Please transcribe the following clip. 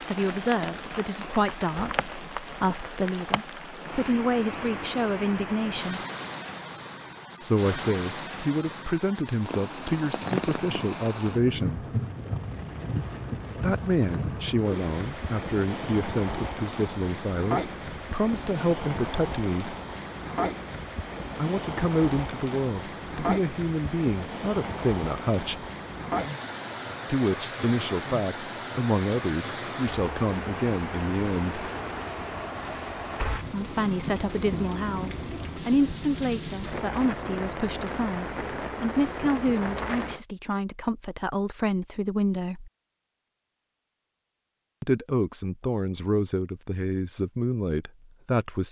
"Have you observed that it is quite dark?" asked the leader, putting away his brief show of indignation. "So I say, he would have presented himself to your superficial observation. That man," she went on, after the assent of his listening silence, "promised to help and protect me. I want to come out into the world, to be a human being, not a thing in a hutch. To which initial fact, among others, we shall come again in the end." Aunt Fanny set up a dismal howl. An instant later Sir Honesty was pushed aside, and Miss Calhoun was anxiously trying to comfort her old friend through the window. Oaks and thorns rose out of the haze of moonlight. That was